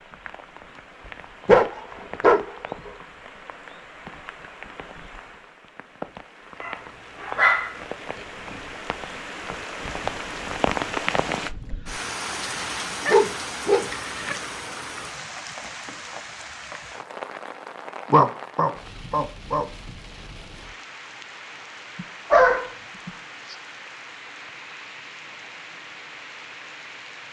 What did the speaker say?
Wow.